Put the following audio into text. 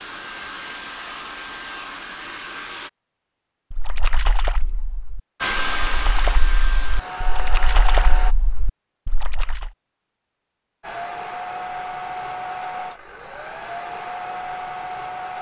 (no speech)